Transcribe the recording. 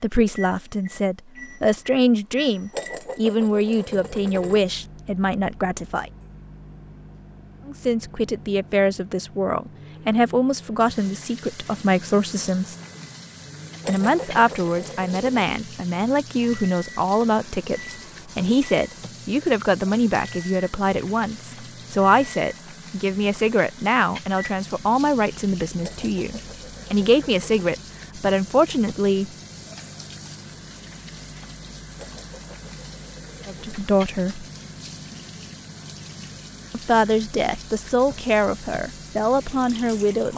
The priest laughed and said, "A strange dream. Even were you to obtain your wish, it might not gratify. Long since quitted the affairs of this world, and have almost forgotten the secret of my exorcisms. And a month afterwards I met a man like you who knows all about tickets, and he said, you could have got the money back if you had applied at once. So I said, give me a cigarette now, and I'll transfer all my rights in the business to you. And he gave me a cigarette, but unfortunately..." Daughter. Her father's death, the sole care of her, fell upon her widowed